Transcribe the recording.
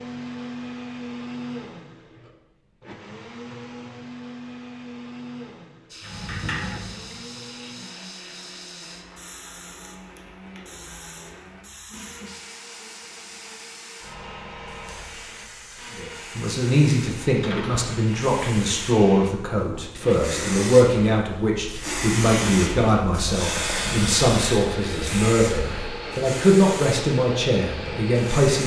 It was easy to think that it must have been dropped in the straw of the coat first, and the working out of which would make me regard myself in some sort as its murderer. But I could not rest in my chair, but began pacing